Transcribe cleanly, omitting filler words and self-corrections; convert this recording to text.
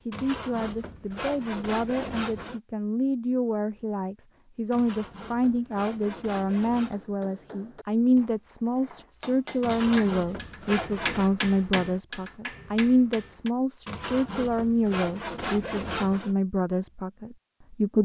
He thinks you are just the baby brother and that he can lead you where he likes. He's only just finding out that you are a man as well as he. I mean that small circular mirror which was found in my brother's pocket. You could